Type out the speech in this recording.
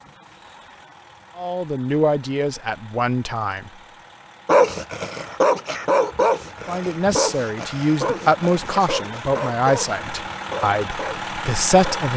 All the new ideas at one time. Find it necessary to use the utmost caution about my eyesight. The set of